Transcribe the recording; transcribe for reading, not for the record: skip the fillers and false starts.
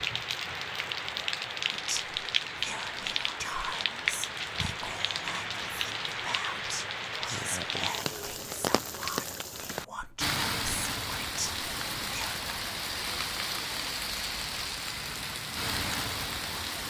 There are many times when all I can think about is murdering someone they want to know a secret.